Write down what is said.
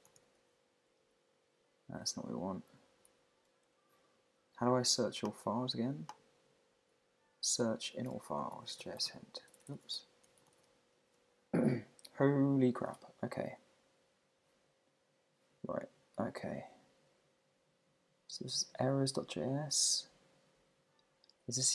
That's not what we want. How do I search all files again? Search in all files, JS hint. Oops. Holy crap. Okay. Right, okay. So this is errors.js. Is this